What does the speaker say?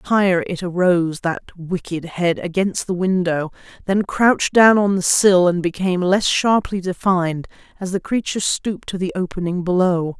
Higher it arose, that wicked head, against the window, then crouched down on the sill and became less sharply defined as the creature stooped to the opening below.